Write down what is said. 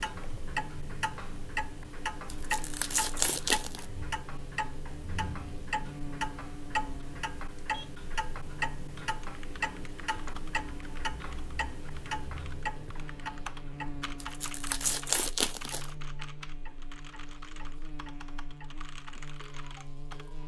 (no speech)